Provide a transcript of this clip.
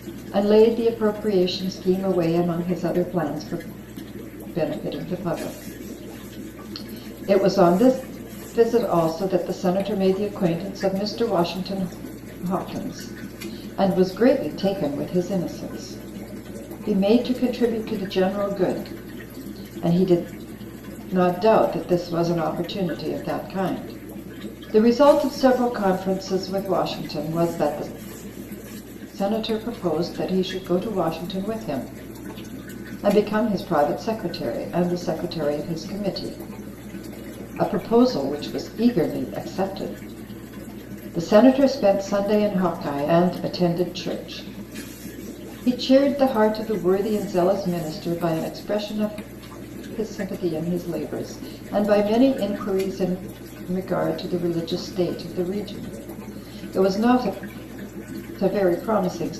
and laid the appropriation scheme away among his other plans for benefiting the public. It was on this visit also that the senator made the acquaintance of Mr. Washington Hawkins, and was greatly taken with his innocence. He made to contribute to the general good, and he did not doubt that this was an opportunity of that kind. The result of several conferences with Washington was that the senator proposed that he should go to Washington with him and become his private secretary and the secretary of his committee, a proposal which was eagerly accepted. The senator spent Sunday in Hawkeye and attended church. He cheered the heart of the worthy and zealous minister by an expression of his sympathy in his labors, and by many inquiries in regard to the religious state of the region. It was not a very promising